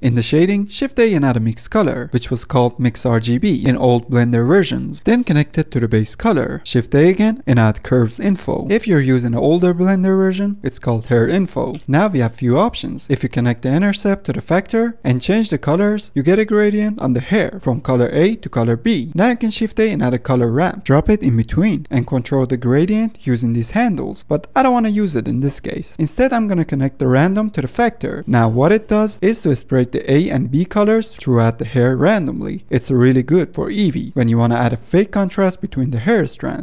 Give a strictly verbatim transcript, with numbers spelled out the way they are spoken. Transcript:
In the shading, Shift A and add a mix color, which was called Mix R G B in old Blender versions. Then connect it to the base color. Shift A again and add Curves Info. If you're using an older Blender version, it's called Hair Info. Now we have few options. If you connect the intercept to the factor and change the colors, you get a gradient on the hair from color A to color B. Now you can Shift A and add a color ramp. Drop it in between and control the gradient using these handles, but I don't want to use it in this case. Instead, I'm going to connect the random to the factor. Now what it does is to spray the A and B colors throughout the hair randomly. It's really good for Eevee when you want to add a fake contrast between the hair strands.